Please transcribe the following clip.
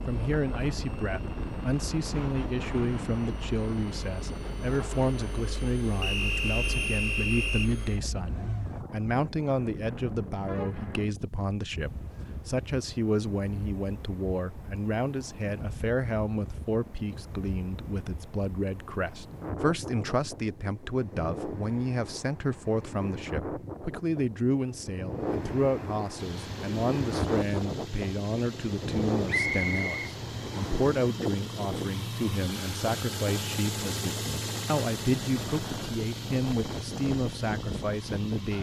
From here an icy breath, unceasingly issuing from the chill recess, ever forms a glistening rime which melts again beneath the midday sun. And mounting on the edge of the barrow he gazed upon the ship, such as he was when he went to war, and round his head a fair helm with 4 peaks gleamed with its blood-red crest. First entrust the attempt to a dove, when ye have sent her forth from the ship. Quickly they drew in sail, and threw out hawsers, and on the strand paid honour to the tomb of Sthenelus, and poured out drink offering to him, and sacrificed sheep as victims. Now I bid you propitiate him with the steam of sacrifice and the day